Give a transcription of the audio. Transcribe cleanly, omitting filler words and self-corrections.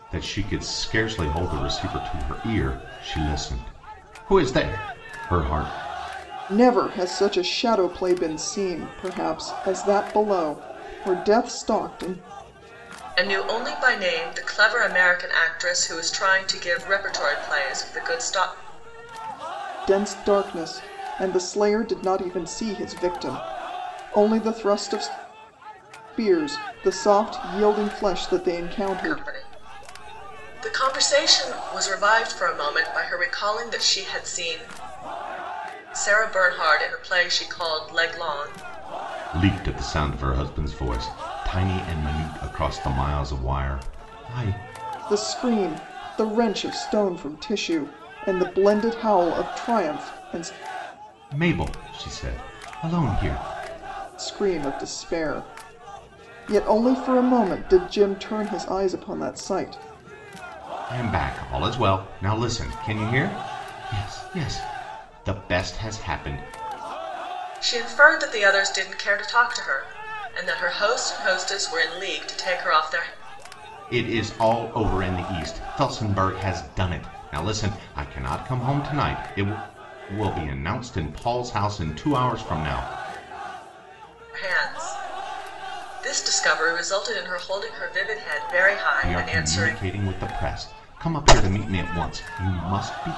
that she could scarcely hold the receiver to her ear, she listened. "Who is there?" her heart. Never has such a shadow play been seen, perhaps, as that below, where Death stalked and knew only by name the clever American actress who was trying to give repertory plays with a good stop. Dense darkness, and the slayer did not even see his victim. Only the thrust of spears, the soft, yielding flesh that they encountered. The conversation was revived for a moment by her recalling that she had seen Sarah Bernhardt in a play she called L'Aiglon. Leaped at the sound of her husband's voice, tiny and minute across the miles of wire. The scream, the wrench of stone from tissue, and the blended howl of triumph and "Mabel," she said, "alone here." Scream of despair. Yet only for a moment did Jim turn his eyes upon that sight. "I am back. All is well. Now listen. Can you hear?" Yes. "The best has happened." She inferred that the others didn't care to talk to her, and that her host and hostess were in league to take her off their hands. "It is all over in the East. Felsenburgh has done it. Now listen, I cannot come home tonight. It will be announced in Paul's house in 2 hours from now." Hands. This discovery resulted in her holding her vivid head very high and answering, "We are communicating with the press. Come up here to meet me at once. You must be